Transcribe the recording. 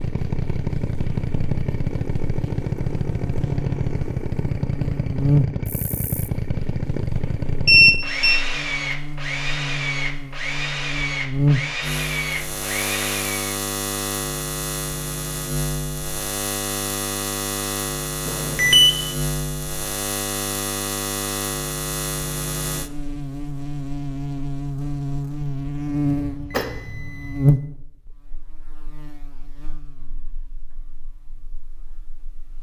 (no speech)